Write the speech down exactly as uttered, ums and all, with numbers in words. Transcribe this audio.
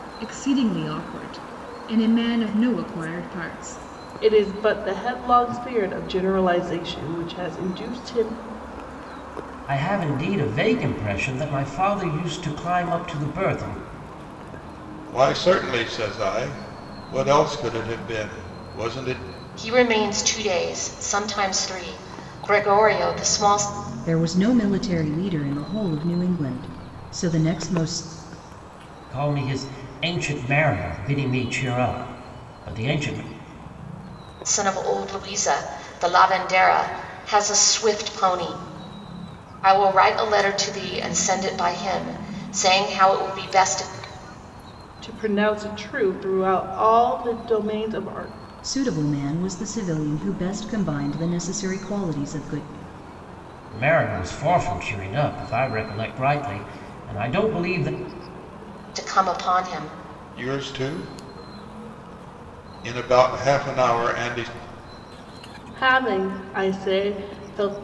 exceedingly awkward, and a man of no acquired parts. It is but the headlong spirit of generalization which has induced him. I have indeed a vague impression that my father used to climb up to the berth. Why, certainly, says I. What else could it have been? Wasn't it? He remains two days, sometimes three. Gregorio, the small... There was no military leader in the whole of New England, so the next most... Call me his ancient mariner, bidding me cheer up. But the ancient... son of old Louisa, the lavandera, has a swift pony. I will write a letter to thee and send it by him, saying how it would be best to, to pronounce it true throughout all the domains of art. Suitable man was the civilian who best combined the necessary qualities of good. The mariner was far from cheering up, if I recollect rightly, and I don't believe that... to come upon him. Yours too? In about half an hour, Andy... Having, I say, felt